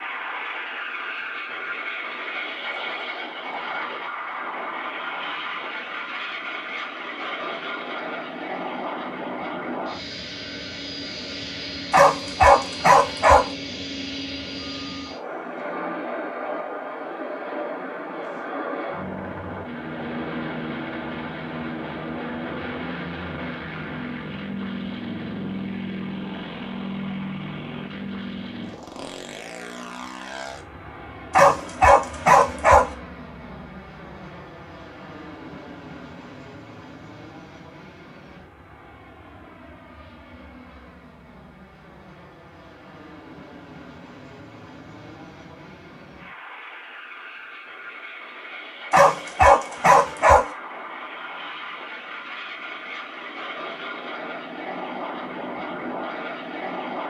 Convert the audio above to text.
(no speech)